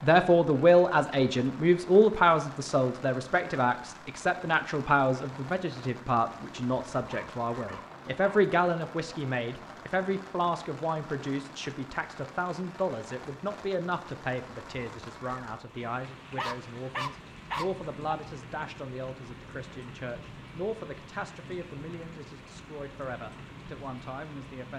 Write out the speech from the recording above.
Therefore, the will, as agent, moves all the powers of the soul to their respective acts, except the natural powers of the vegetative part, which are not subject to our will. If every gallon of whiskey made, if every flask of wine produced should be taxed $1,000, it would not be enough to pay for the tears it has wrung out of the eyes of widows and orphans, nor for the blood it has dashed on the altars of the Christian Church, nor for the catastrophe of the millions it has destroyed forever. At one time was the offence